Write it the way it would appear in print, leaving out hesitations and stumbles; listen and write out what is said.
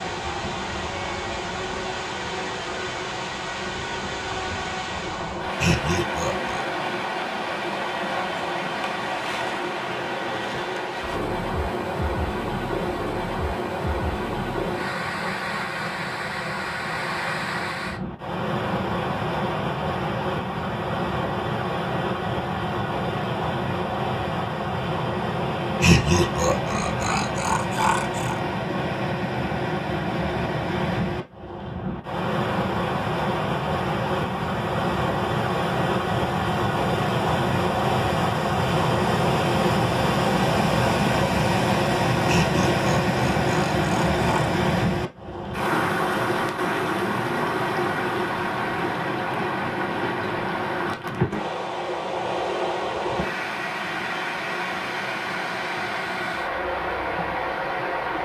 (no speech)